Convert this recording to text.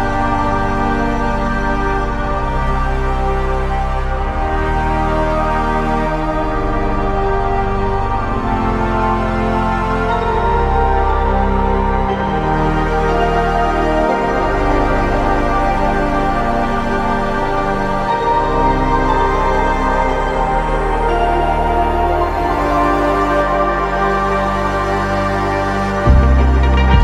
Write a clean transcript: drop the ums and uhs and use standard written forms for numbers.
(no speech)